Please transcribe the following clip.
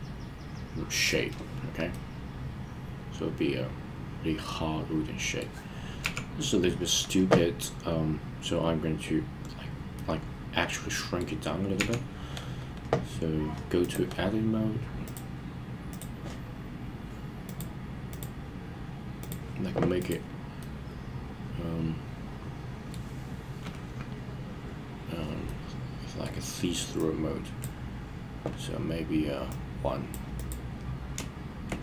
shape. Okay, so it'll be a really hard wooden shape. This is a little bit stupid, so I'm going to like actually shrink it down a little bit. So go to edit mode, like make it it's like a see-through mode. So maybe 1.